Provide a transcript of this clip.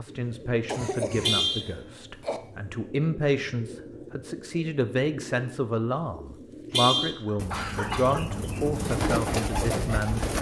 Austin's patients had given up the ghost, and to impatience had succeeded a vague sense of alarm. Margaret Wilmot had gone to force herself into this man's